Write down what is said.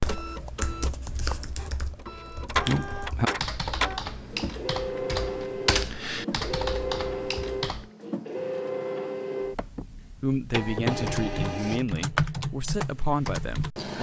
whom they began to treat inhumanly, were set upon by them.